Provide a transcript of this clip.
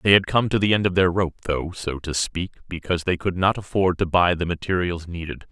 They had come to the end of their rope, though, so to speak, because they could not afford to buy the materials needed.